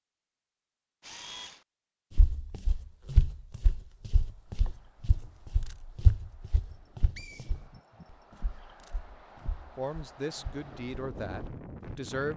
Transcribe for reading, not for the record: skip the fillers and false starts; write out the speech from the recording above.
Forms this good deed or that, deserve